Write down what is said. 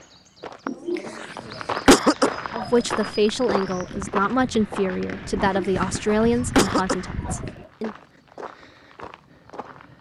of which the facial angle is not much inferior to that of the Australians and Hottentots.